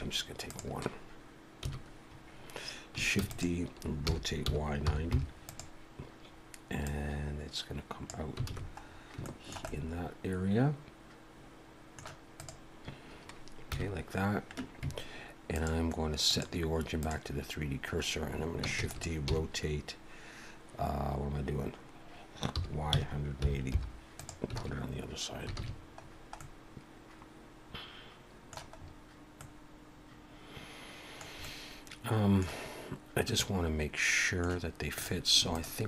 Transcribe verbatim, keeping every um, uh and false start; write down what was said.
I'm just going to take one. Shift D and rotate Y ninety. And it's going to come out in that area. Okay, like that. And I'm going to set the origin back to the three D cursor, and I'm going to Shift D, rotate, uh, what am I doing? Y one hundred eighty. Put it on the other side. Um, I just want to make sure that they fit, so I think